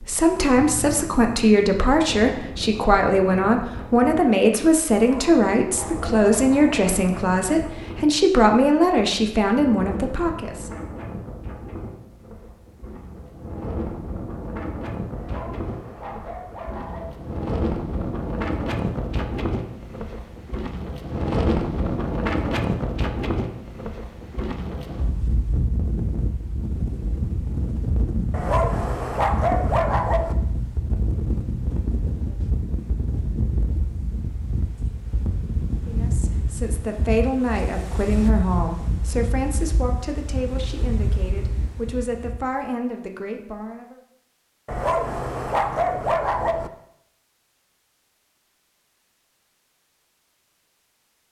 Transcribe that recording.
Sometimes subsequent to your departure, she quietly went on, one of the maids was setting to rights the clothes in your dressing closet, and she brought me a letter she found in one of the pockets. Since the fatal night of quitting her home, Sir Francis walked to the table she indicated, which was at the far end of the great barn of her